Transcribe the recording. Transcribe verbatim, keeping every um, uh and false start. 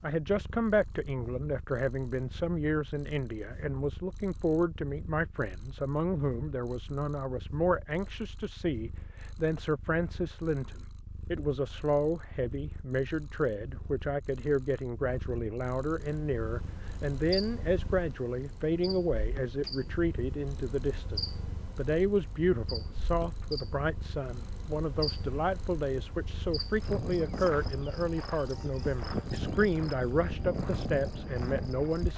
I had just come back to England after having been some years in India, and was looking forward to meet my friends, among whom there was none I was more anxious to see than Sir Francis Linton. It was a slow, heavy, measured tread, which I could hear getting gradually louder and nearer, and then as gradually fading away as it retreated into the distance. The day was beautiful, soft with a bright sun, one of those delightful days which so frequently occur in the early part of November. Screamed, I rushed up the steps and met no one to